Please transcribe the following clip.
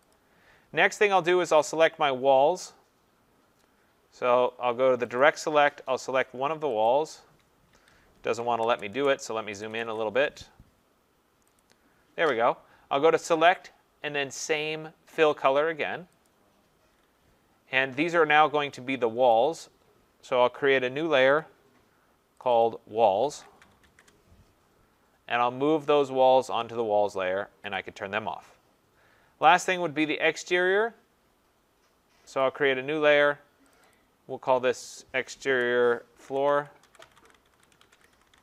Next thing I'll do is I'll select my walls. So I'll go to the direct select, I'll select one of the walls. Doesn't want to let me do it, so let me zoom in a little bit. There we go. I'll go to select and then same fill color again. And these are now going to be the walls. So I'll create a new layer called walls. And I'll move those walls onto the walls layer, and I can turn them off. Last thing would be the exterior. So I'll create a new layer. We'll call this exterior floor.